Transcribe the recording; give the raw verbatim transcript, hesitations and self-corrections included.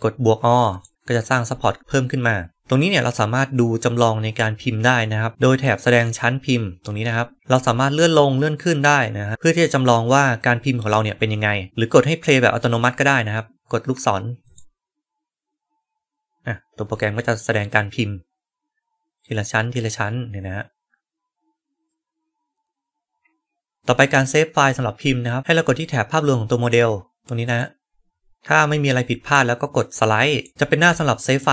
กดบวก อ ก็จะสร้างซัพพอร์ตเพิ่มขึ้นมาตรงนี้เนี่ยเราสามารถดูจำลองในการพิมพ์ได้นะครับโดยแถบแสดงชั้นพิมพ์ตรงนี้นะครับเราสามารถเลื่อนลงเลื่อนขึ้นได้นะครับเพื่อที่จะจำลองว่าการพิมพ์ของเราเนี่ยเป็นยังไงหรือกดให้เพลย์แบบอัตโนมัติก็ได้นะครับกดลูกศรอ่ะตัวโปรแกรมก็จะแสดงการพิมพ์ทีละชั้นทีละชั้นเนี่ยนะฮะต่อไปการเซฟไฟล์สำหรับพิมพ์นะครับให้เรากดที่แถบภาพรวมของตัวโมเดลตรงนี้นะถ้าไม่มีอะไรผิดพลาดแล้วก็กดสไลด์จะเป็นหน้าสำหรับเซฟไฟล์